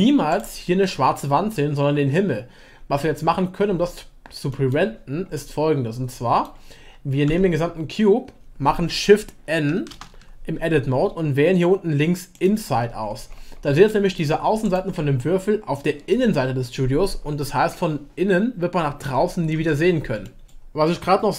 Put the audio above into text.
niemals hier eine schwarze Wand sehen, sondern den Himmel. Was wir jetzt machen können, um das zu preventen, ist folgendes. Und zwar, wir nehmen den gesamten Cube, machen Shift-N im Edit-Mode und wählen hier unten links Inside aus. Da sind jetzt nämlich diese Außenseiten von dem Würfel auf der Innenseite des Studios und das heißt, von innen wird man nach draußen nie wieder sehen können. Was ich gerade noch